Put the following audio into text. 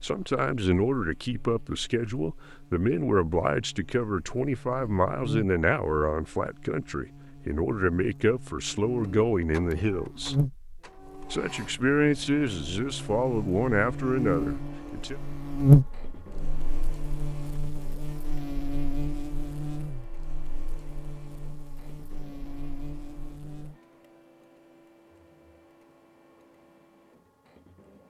Sometimes, in order to keep up the schedule, the men were obliged to cover 25 miles in an hour on flat country in order to make up for slower going in the hills. Such experiences just followed one after another until